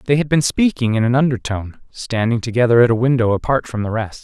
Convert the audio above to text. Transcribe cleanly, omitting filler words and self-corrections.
They had been speaking in an undertone, standing together at a window apart from the rest.